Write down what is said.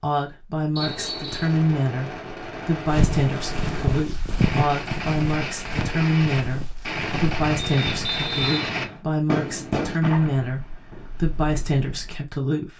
awed by Mark's determined manner. The bystanders group, awed by Mark's determined manner. The bystanders kept aloof by Mark's determined manner. The bystanders kept aloof.